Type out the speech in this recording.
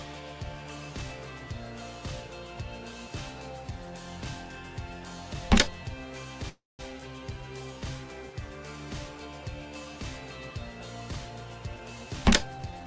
(no speech)